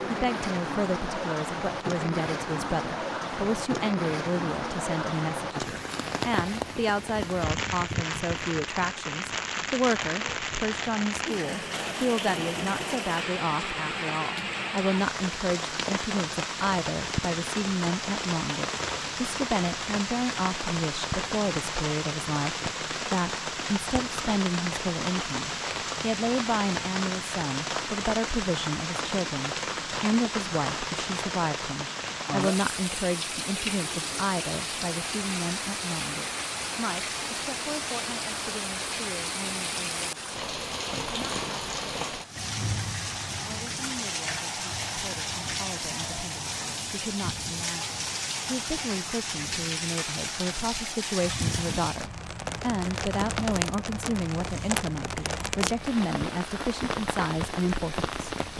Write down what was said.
He begged to know further particulars of what he was indebted to his brother, but was too angry with Livia to send any message to her. And, the outside world offering so few attractions, the worker, perched on his stool, feels that he is not so badly off after all. I will not encourage the impudence of either by receiving them at Longwood. Mr. Bennet had very often wished before this period of his life that, instead of spending his full income, he had laid by an annual sum for the better provision of his children and of his wife if she survived him. I will not encourage the impudence of either by receiving them at Longwood. Mike, except for a fortnight at the beginning of school, he could not imagine. He was bitterly searching through the neighborhood for a proper situation for her daughter, and, without knowing or consuming what her income might be, rejected many as deficient in size and importance.